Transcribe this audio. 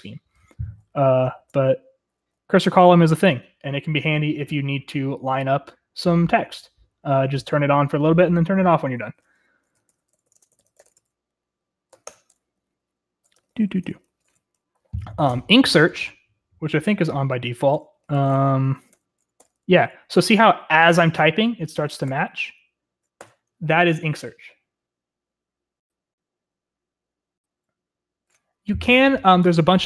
scheme. But cursor column is a thing, and it can be handy if you need to line up some text. Just turn it on for a little bit and then turn it off when you're done. Ink search, which I think is on by default. Yeah, so see how as I'm typing, it starts to match? That is ink search. You can, there's a bunch